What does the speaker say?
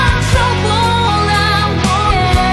(no speech)